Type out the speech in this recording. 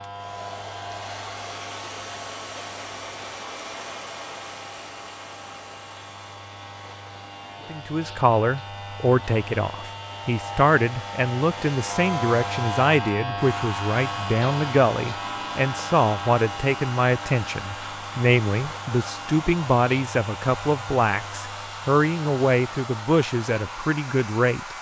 To his collar or take it off. He started and looked in the same direction as I did, which was right down the gully, and saw what had taken my attention, namely, the stooping bodies of a couple of blacks hurrying away through the bushes at a pretty good rate.